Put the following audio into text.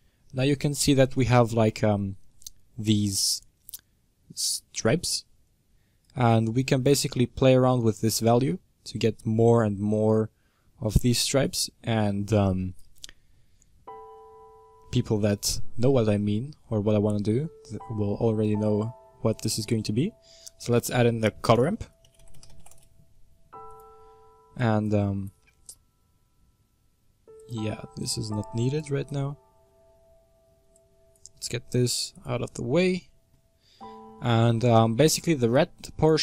Now you can see that we have like these stripes, and we can basically play around with this value to get more and more of these stripes. And people that know what I mean or what I want to do will already know what this is going to be. So let's add in the color ramp, and yeah, this is not needed right now. Let's get this out of the way. And basically the red portion